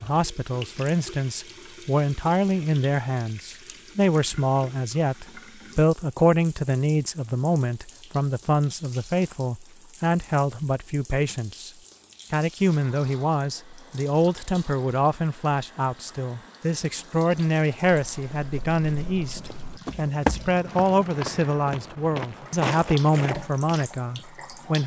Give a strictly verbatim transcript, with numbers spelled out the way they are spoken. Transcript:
Hospitals, for instance, were entirely in their hands. They were small as yet, built according to the needs of the moment from the funds of the faithful, and held but few patients. Catechumen though he was, the old temper would often flash out still. This extraordinary heresy had begun in the East, and had spread all over the civilized world. It was a happy moment for Monica when